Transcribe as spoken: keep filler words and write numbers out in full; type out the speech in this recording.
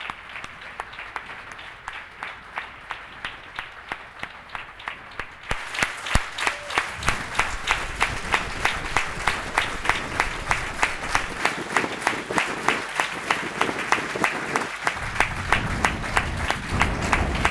(no speech)